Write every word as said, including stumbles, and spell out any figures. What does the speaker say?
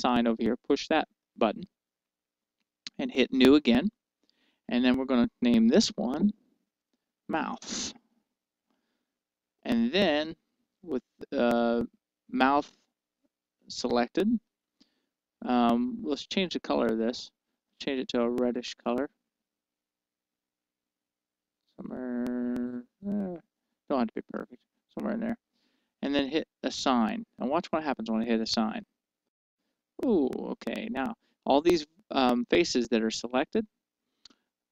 sign over here, push that button and hit new again. And then we're going to name this one mouth. And then with uh, mouth selected, um, let's change the color of this. Change it to a reddish color. Somewhere, uh, don't have to be perfect, somewhere in there. And then hit assign. And watch what happens when I hit assign. Ooh, okay. Now, all these um, faces that are selected,